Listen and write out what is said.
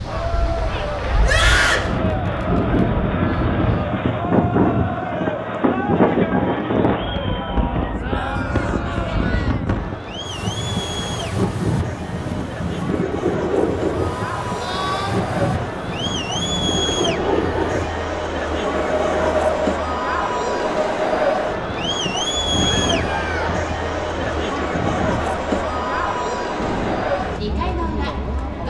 (no speech)